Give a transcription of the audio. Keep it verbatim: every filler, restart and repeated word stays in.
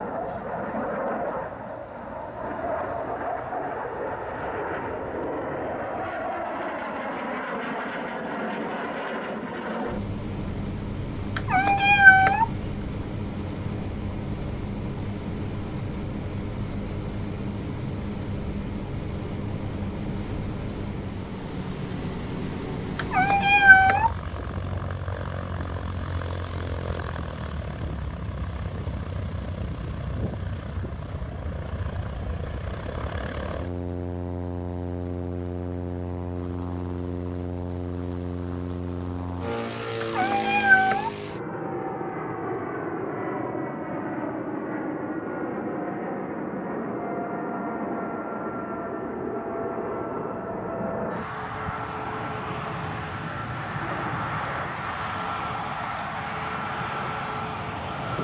(no speech)